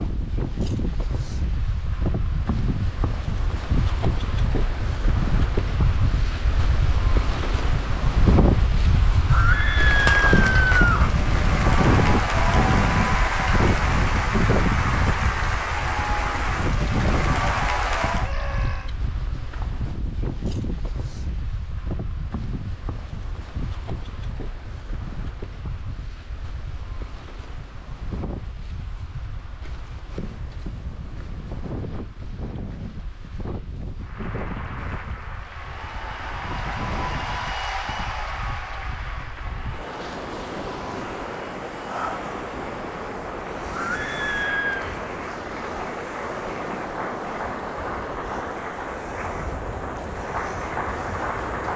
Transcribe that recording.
(no speech)